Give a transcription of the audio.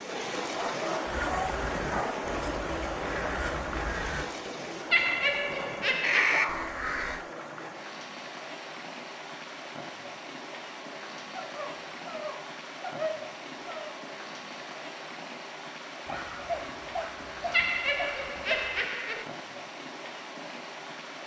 (no speech)